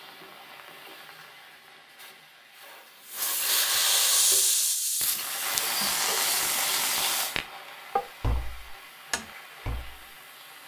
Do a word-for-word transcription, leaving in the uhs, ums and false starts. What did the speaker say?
(no speech)